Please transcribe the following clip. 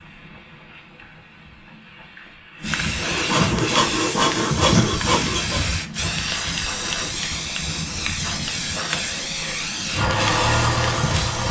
(no speech)